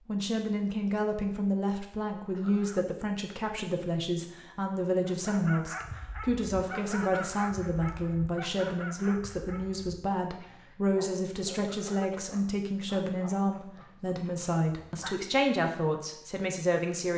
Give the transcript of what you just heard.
When Sherbinin came galloping from the left flank with news that the French had captured the flèches and the village of Semenovsk, Kutuzov, guessing by the sounds of the battle and by Sherbinin's looks that the news was bad, rose as if to stretch his legs and, taking Sherbinin's arm, led him aside. "To exchange our thoughts," said Mrs. Irving seriously.